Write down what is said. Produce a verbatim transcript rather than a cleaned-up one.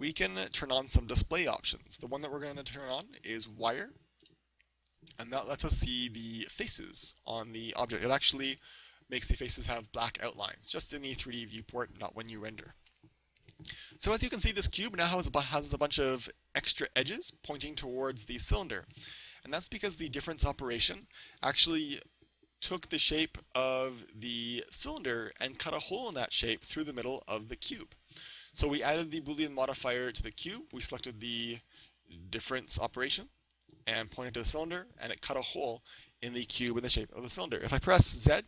we can turn on some display options. The one that we're going to turn on is wire, and that lets us see the faces on the object. It actually makes the faces have black outlines, just in the three D viewport, not when you render. So as you can see, this cube now has a, has a bunch of extra edges pointing towards the cylinder. And that's because the difference operation actually took the shape of the cylinder and cut a hole in that shape through the middle of the cube. So we added the Boolean modifier to the cube, we selected the difference operation and pointed to the cylinder, and it cut a hole in the cube in the shape of the cylinder. If I press Z,